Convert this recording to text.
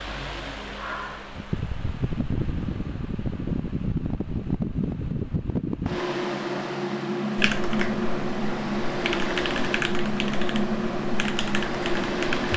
(no speech)